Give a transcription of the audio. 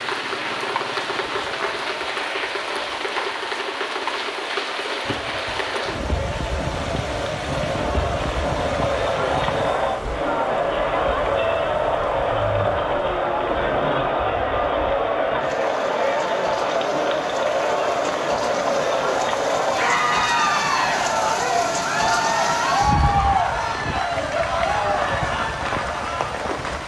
(no speech)